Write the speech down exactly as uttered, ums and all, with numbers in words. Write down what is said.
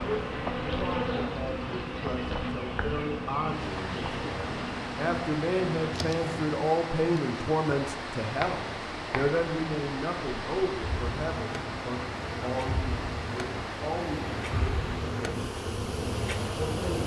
After man had transferred all pain and torment to hell, there then remained nothing over for heaven but all